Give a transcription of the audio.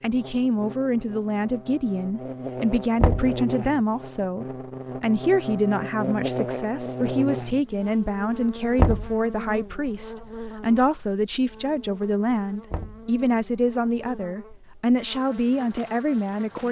And he came over into the land of Gideon, and began to preach unto them also. And here he did not have much success, for he was taken and bound and carried before the high priest, and also the chief judge over the land, even as it is on the other. And it shall be unto every man according